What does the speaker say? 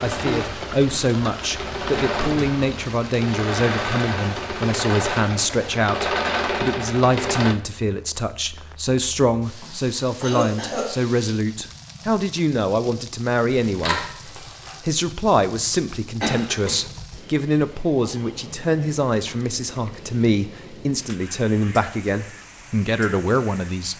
I feared, oh so much, that the appalling nature of our danger was overcoming him when I saw his hand stretch out. But it was life to me to feel its touch, so strong, so self-reliant, so resolute. "How did you know I wanted to marry anyone?" His reply was simply contemptuous, given in a pause in which he turned his eyes from Mrs. Harker to me, instantly turning them back again. "You can get her to wear one of these